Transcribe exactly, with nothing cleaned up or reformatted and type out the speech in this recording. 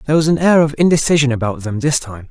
There was an air of indecision about them this time.